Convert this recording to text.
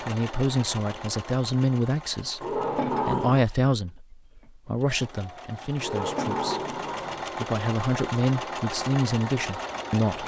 and the opposing side has 1,000 men with axes, and I 1,000. I rush at them and finish those troops. If I have 100 men with slings in addition, not.